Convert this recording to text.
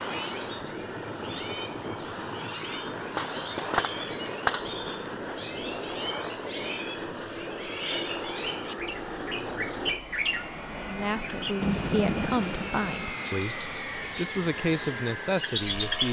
master who he had come to find. This was a case of necessity, you see.